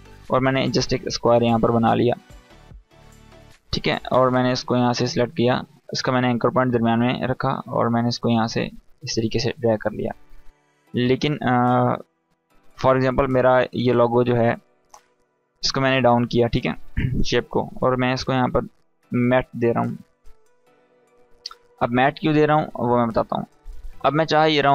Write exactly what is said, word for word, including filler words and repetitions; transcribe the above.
और मैंने जस्ट एक स्क्वायर यहाँ पर बना लिया, ठीक है। और मैंने इसको यहाँ से सिलेक्ट किया, इसका मैंने एंकर पॉइंट दरम्यान में रखा और मैंने इसको यहाँ से इस तरीके से ड्रैग कर लिया। लेकिन फॉर एग्जांपल मेरा ये लोगो जो है इसको मैंने डाउन किया, ठीक है, शेप को, और मैं इसको यहाँ पर मैट दे रहा हूँ। अब मैट क्यों दे रहा हूँ वो मैं बताता हूँ। अब मैं चाह ये रहा हूँ